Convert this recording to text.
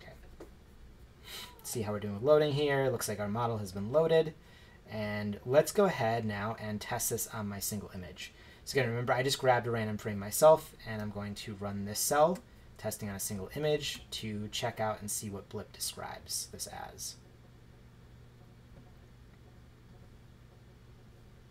Okay. See how we're doing with loading here. It looks like our model has been loaded. And let's go ahead now and test this on my single image. So again, remember, I just grabbed a random frame myself, and I'm going to run this cell, testing on a single image, to check out and see what Blip describes this as.